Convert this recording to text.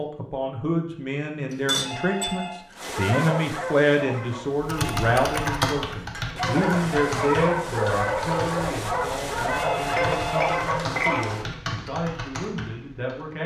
upon Hood's men in their entrenchments, the enemy fled in disorder, routed and broken, leaving their dead, their artillery, and all besides the wounded that were captured.